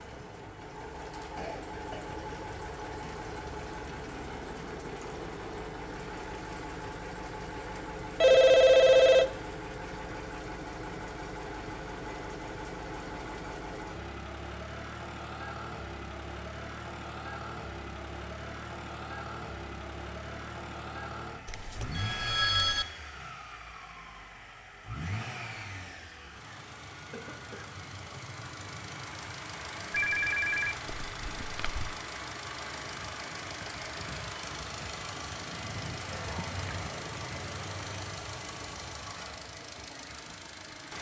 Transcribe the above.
(no speech)